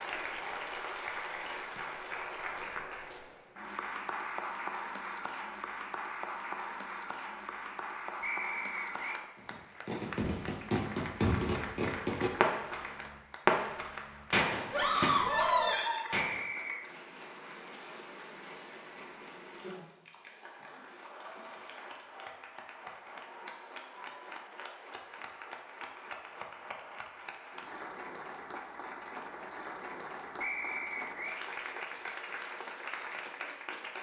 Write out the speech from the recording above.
(no speech)